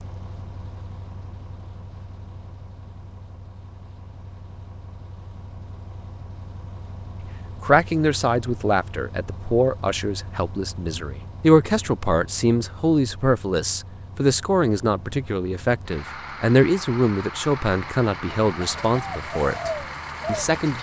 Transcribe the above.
cracking their sides with laughter at the poor usher's helpless misery. The orchestral part seems wholly superfluous, for the scoring is not particularly effective, and there is a rumor that Chopin cannot be held responsible for it. The second